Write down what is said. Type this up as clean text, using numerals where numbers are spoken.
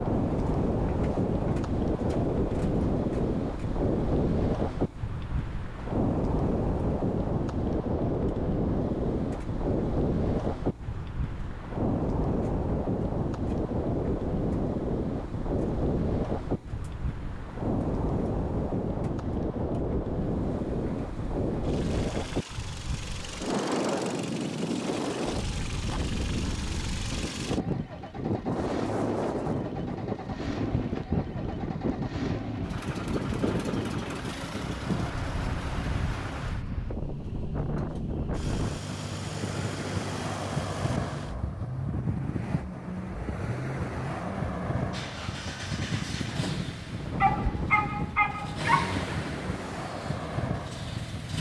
(no speech)